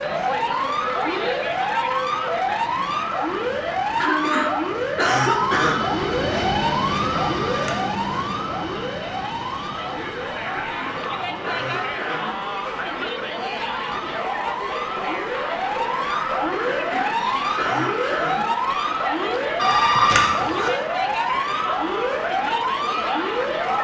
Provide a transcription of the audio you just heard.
(no speech)